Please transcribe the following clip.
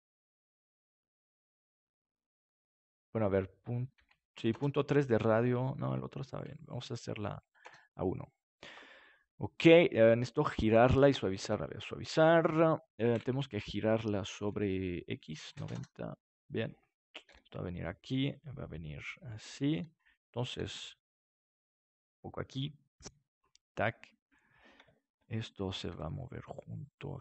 Bueno, a ver, sí, punto 3 de radio. No, el otro está bien. Vamos a hacerla a 1. Ok, necesito girarla y suavizar. A ver, suavizar. Tenemos que girarla sobre X, 90. Bien. Esto va a venir aquí. Va a venir así. Entonces, un poco aquí. Tac. Esto se va a mover junto